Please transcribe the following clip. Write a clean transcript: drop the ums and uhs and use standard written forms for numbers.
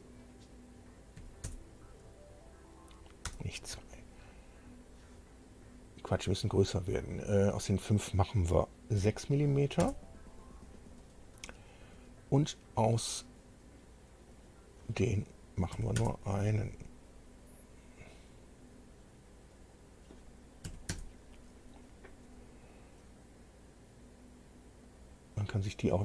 Nichts. Quatsch, wir müssen größer werden. Aus den 5 machen wir 6 mm. Und aus den machen wir nur einen. Man kann sich die auch